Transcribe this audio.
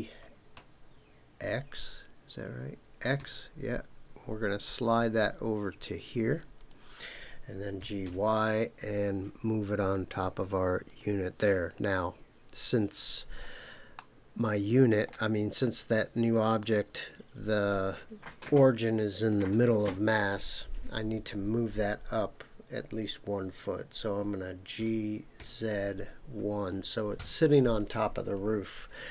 X, is that right? X, yeah. We're going to slide that over to here, and then GY, and move it on top of our unit there. Now, since my unit, since that new object, the origin is in the middle of mass, I need to move that up at least 1 foot. So I'm going to GZ1, so it's sitting on top of the roof.